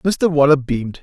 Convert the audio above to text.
Mr. Waller beamed.